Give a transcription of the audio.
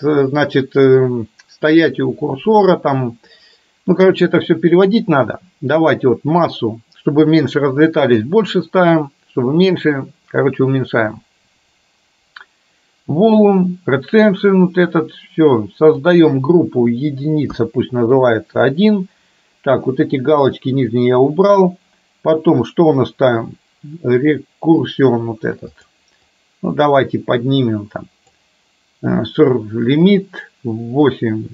значит, стоять у курсора, там, ну, короче, это все переводить надо. Давайте вот массу, чтобы меньше разлетались, больше ставим, чтобы меньше, короче, уменьшаем. Volume, retention, вот этот, все, создаем группу единица, пусть называется 1. Так, вот эти галочки нижние я убрал. Потом, что у нас ставим? Рекурсион вот этот. Ну, давайте поднимем там. Serve limit 8.